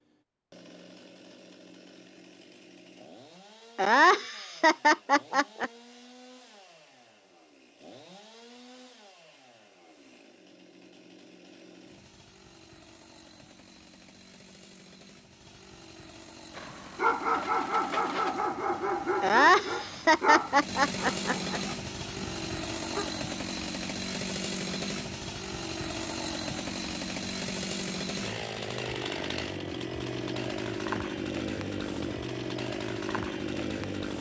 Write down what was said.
Ah. Ah.